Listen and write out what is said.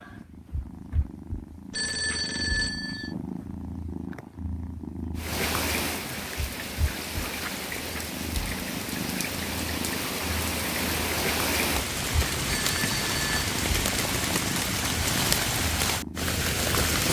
(no speech)